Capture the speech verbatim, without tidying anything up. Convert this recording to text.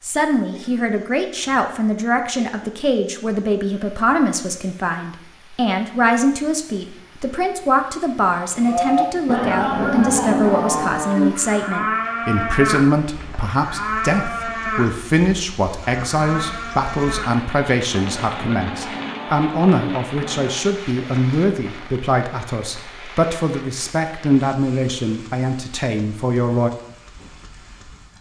Suddenly, he heard a great shout from the direction of the cage where the baby hippopotamus was confined, and, rising to his feet, the prince walked to the bars and attempted to look out and discover what was causing the excitement. Imprisonment, perhaps death, will finish what exiles, battles, and privations have commenced. An honour of which I should be unworthy, replied Athos, but for the respect and admiration I entertain for your royal...